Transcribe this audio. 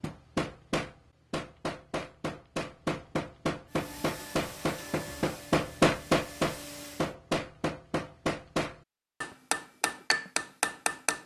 (no speech)